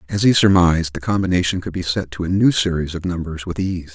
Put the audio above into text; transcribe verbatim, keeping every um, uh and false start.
As he surmised, the combination could be set to a new series of numbers with ease.